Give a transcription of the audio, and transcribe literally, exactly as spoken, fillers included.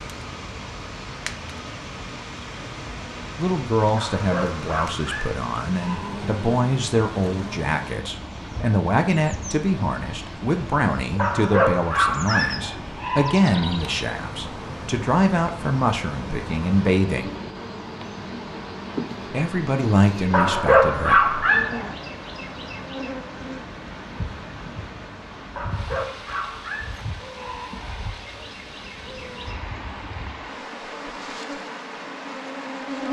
Little girls to have their blouses put on, and the boys their old jackets, and the wagonette to be harnessed with Brownie to the bailiff's annoyance, again in the shafts, to drive out for mushroom picking and bathing. Everybody liked and respected her.